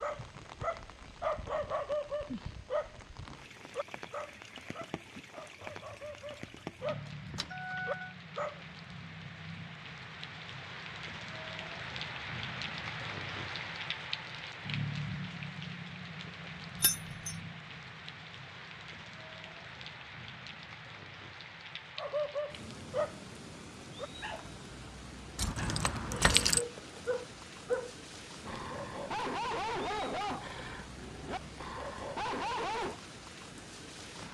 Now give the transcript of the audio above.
(no speech)